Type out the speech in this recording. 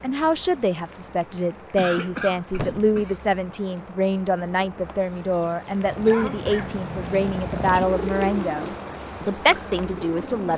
And how should they have suspected it, they who fancied that Louis XVII reigned on the ninth of Thermidor, and that Louis XVIII was reigning at the Battle of Marengo? The best thing to do is to let